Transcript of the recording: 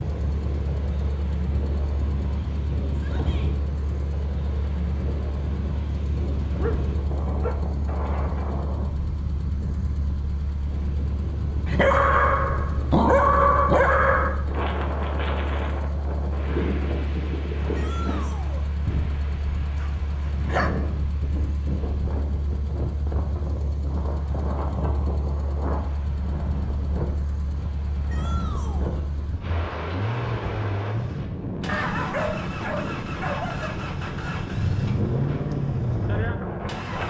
(no speech)